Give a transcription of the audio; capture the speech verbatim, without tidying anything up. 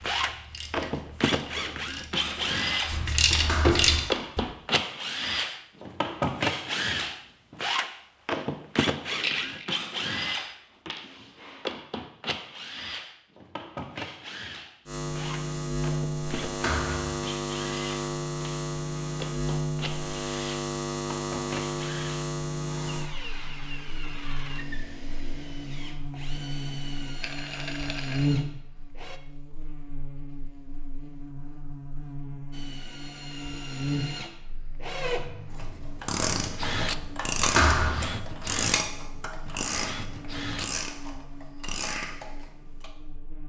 (no speech)